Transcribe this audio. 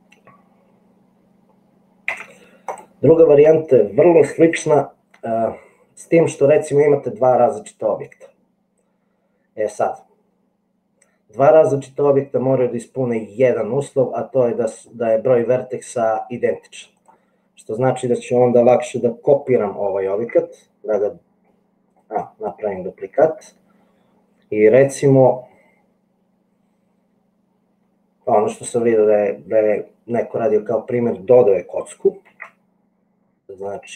Druga varijanta je vrlo slična, s tim što recimo imate dva različita objekta. Sad, dva različita objekta moraju da ispune jedan uslov, a to je da je broj verteksa identičan. Što znači da ću onda lakše da kopiram ovaj objekat, da ga napravim duplikat i recimo ono što sam vidio da je neko radio kao primjer, dodao je kocku, znači